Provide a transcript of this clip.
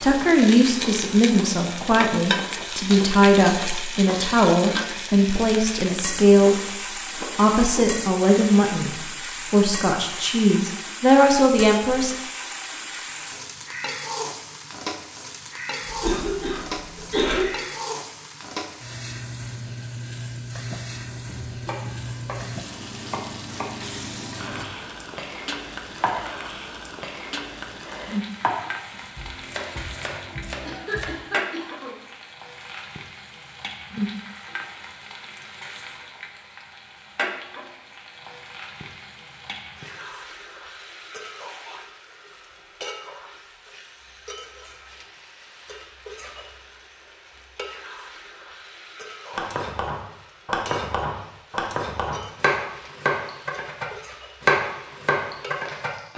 Tucker used to submit himself quietly to be tied up in a towel and placed in a scale opposite a leg of mutton or Scotch cheese. There I saw the Empress